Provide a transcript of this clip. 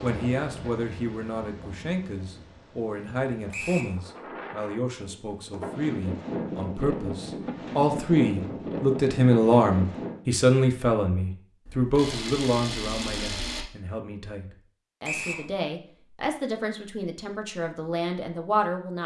When he asked whether he were not at Pushenka's or in hiding at Foma's, Alyosha spoke so freely, on purpose. All three looked at him in alarm. He suddenly fell on me, threw both his little arms around my neck, and held me tight. As through the day, as the difference between the temperature of the land and the water will not